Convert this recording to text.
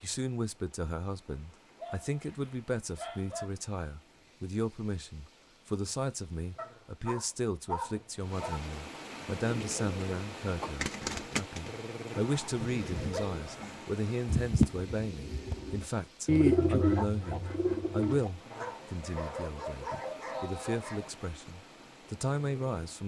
She soon whispered to her husband, "I think it would be better for me to retire, with your permission, for the sight of me appears still to afflict your mother-in-law, Madame de Saint-Méran Happy. I wish to read in his eyes whether he intends to obey me. In fact, I will know him. I will," continued the old lady, with a fearful expression. "The time may rise from